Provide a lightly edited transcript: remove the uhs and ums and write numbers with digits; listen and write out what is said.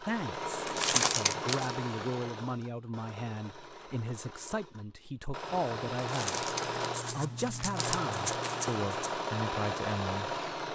"Thanks," he said, grabbing the roll of money out of my hand. In his excitement he took all that I had. "I'll just have time." "Sure," he replied to Emily.